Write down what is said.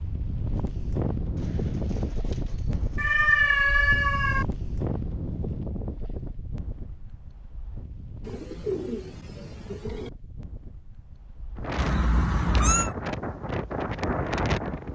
(no speech)